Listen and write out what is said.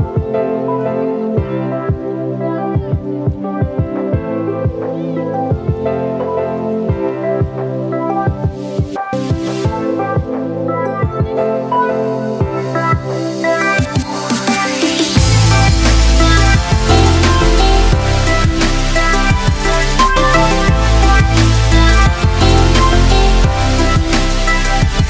(no speech)